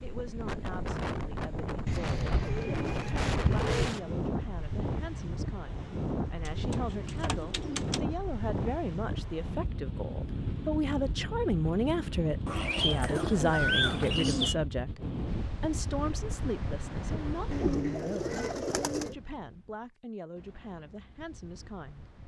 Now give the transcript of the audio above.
It was not absolutely ebony gold, yet it turned black and yellow Johanna the handsomest kind, and as she held her candle, the yellow had very much the effect of gold. But we had a charming morning after it, she added, desiring to get rid of the subject. And storms and sleeplessness are not Japan, black and yellow Japan of the handsomest kind.